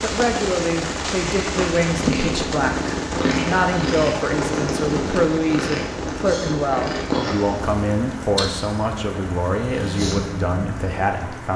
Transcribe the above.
But regularly, they dip their wings to pitch black. Notting Hill, for instance, or the Curlews at Clerkenwell. You won't come in for so much of the glory as you would have done if they hadn't.